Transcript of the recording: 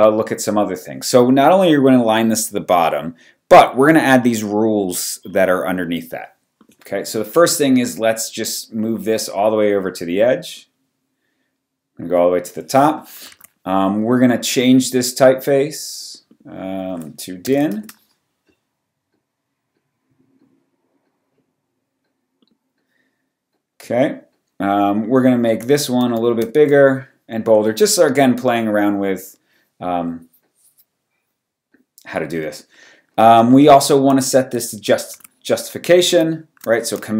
look at some other things. So not only are we going to align this to the bottom, but we're going to add these rules that are underneath that. Okay, so the first thing is let's just move this all the way over to the edge. I'm going to go all the way to the top. We're going to change this typeface to DIN. Okay, we're going to make this one a little bit bigger and bolder, just again playing around with how to do this. We also want to set this to justification, right? So Command